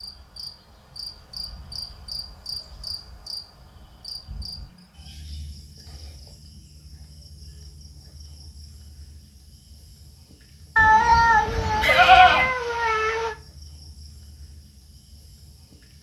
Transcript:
(no speech)